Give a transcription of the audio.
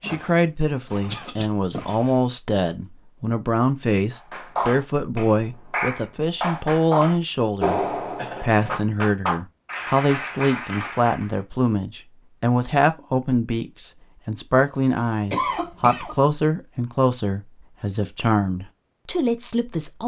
She cried pitifully and was almost dead when a brown-faced, barefoot boy with a fishing pole on his shoulder passed and heard her. How they sleeked and flattened their plumage, and with half-opened beaks and sparkling eyes hopped closer and closer as if charmed. "Do let's slip this